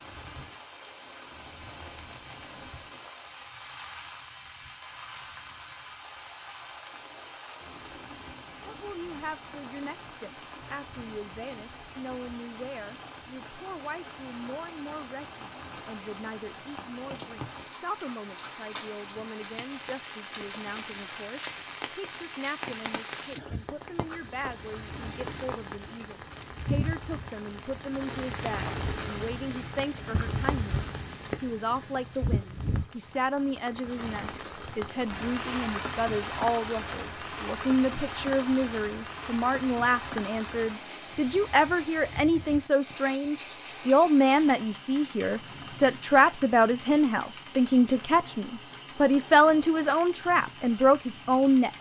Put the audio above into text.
What will you have for your next dinner? After you had vanished, no one knew where, your poor wife grew more and more wretched, and would neither eat nor drink. "Stop a moment," cried the old woman again, just as he was mounting his horse. "Take this napkin and this cake, and put them in your bag where you can get hold of them easily." Peter took them and put them into his bag, and waving his thanks for her kindness, he was off like the wind. He sat on the edge of his nest, his head drooping and his feathers all ruffled, looking the picture of misery. The Marten laughed and answered, "Did you ever hear anything so strange? The old man that you see here set traps about his hen house, thinking to catch me, but he fell into his own trap and broke his own neck.